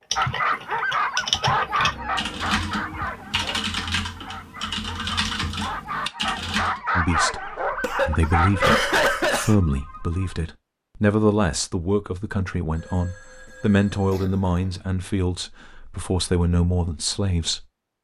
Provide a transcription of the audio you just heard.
Beast. They believed it, firmly believed it. Nevertheless, the work of the country went on. The men toiled in the mines and fields. Perforce they were no more than slaves.